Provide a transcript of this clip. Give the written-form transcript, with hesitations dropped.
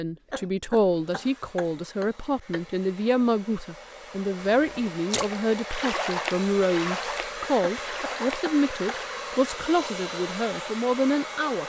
to be told that he called at her apartment in the Via Margutta on the very evening of her departure from Rome, called, was admitted, was closeted with her for more than an hour,